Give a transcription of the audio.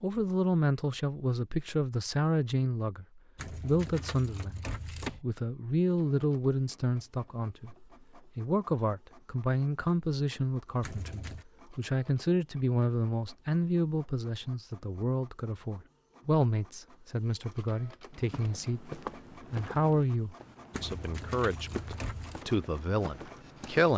Over the little mantelshelf was a picture of the Sarah Jane Lugger, built at Sunderland, with a real little wooden stern stuck onto it. A work of art, combining composition with carpentry, which I considered to be one of the most enviable possessions that the world could afford. "Well, mates," said Mr. Peggotty, taking a seat, "and how are you?" Of encouragement to the villain. Kill him.